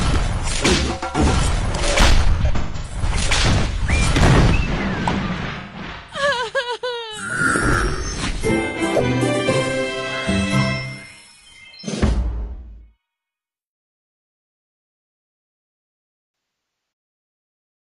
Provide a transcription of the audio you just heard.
(no speech)